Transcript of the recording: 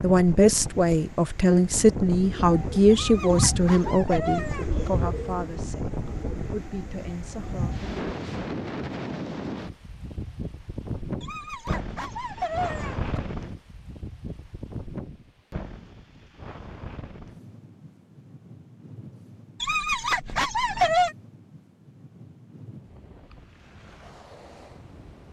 the one best way of telling Sydney how dear she was to him already, for her father's sake, would be to answer her.